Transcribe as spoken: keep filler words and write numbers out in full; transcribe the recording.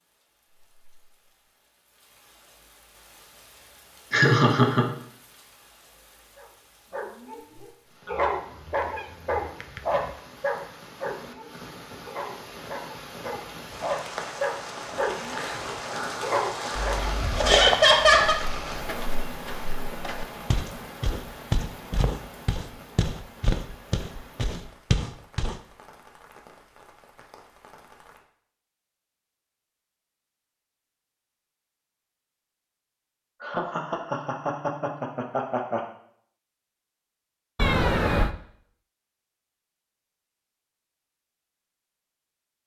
(no speech)